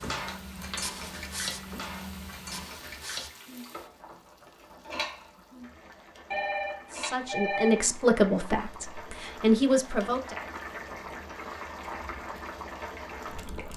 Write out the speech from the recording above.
Such an inexplicable fact, and he was provoked at it.